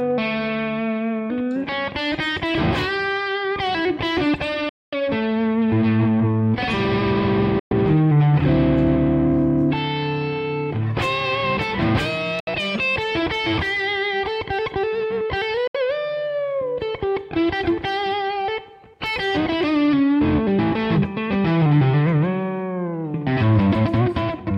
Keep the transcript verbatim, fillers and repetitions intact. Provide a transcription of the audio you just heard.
(no speech)